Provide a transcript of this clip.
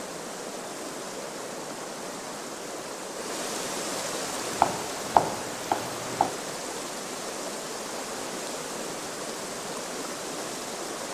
(no speech)